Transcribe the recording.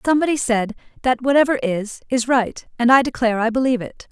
Somebody said that whatever is right, and I declare I believe it.